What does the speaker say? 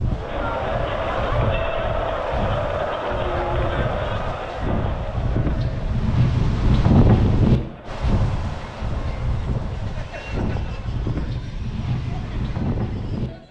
(no speech)